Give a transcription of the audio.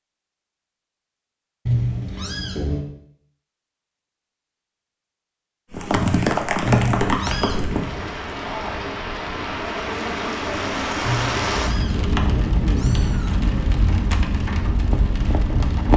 (no speech)